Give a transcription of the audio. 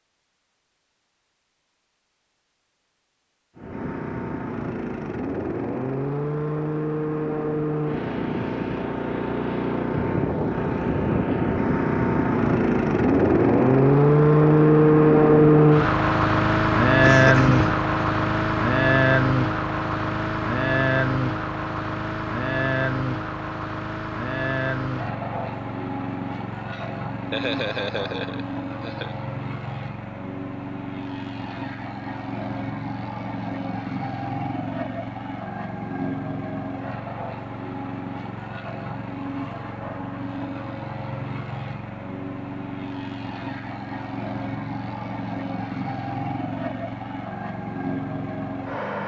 (no speech)